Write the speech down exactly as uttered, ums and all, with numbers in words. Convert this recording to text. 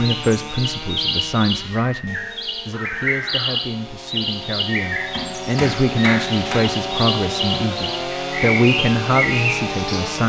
In the first principles of the science of writing, as it appears to have been pursued in Chaldea, and as we can actually trace its progress in Egypt, that we can hardly hesitate to assign